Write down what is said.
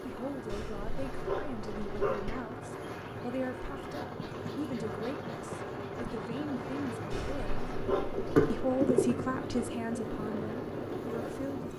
Behold, O God, they cry unto thee with their mouths, while they are puffed up, even to greatness, with the vain things of the earth. Behold, as he clapped his hands upon them, they were filled with